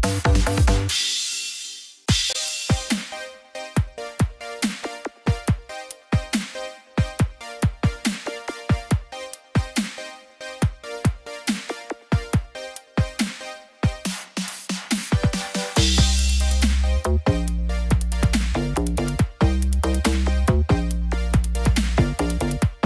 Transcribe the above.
(no speech)